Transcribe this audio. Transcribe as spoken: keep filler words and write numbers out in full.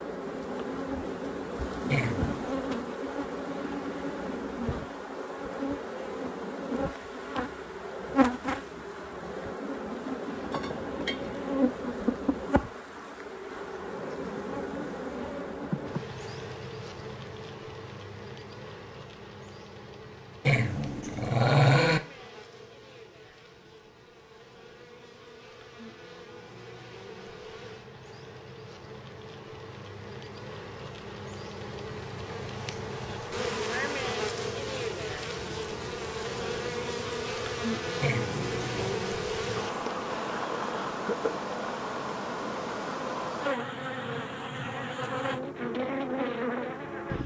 Yeah.